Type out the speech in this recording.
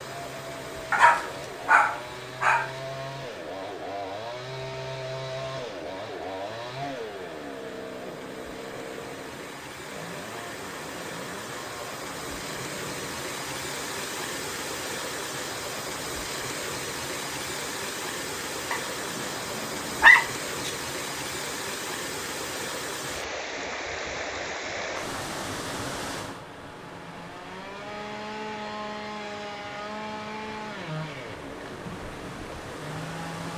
(no speech)